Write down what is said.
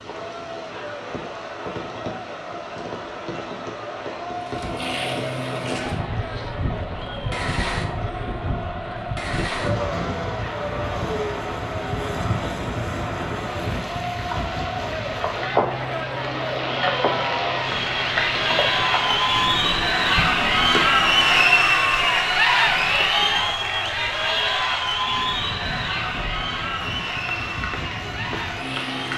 (no speech)